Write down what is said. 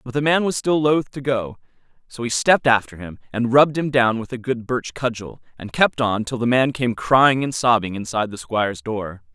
But the man was still loath to go, so he stepped after him and rubbed him down with a good birch cudgel, and kept on till the man came crying and sobbing inside the squire's door.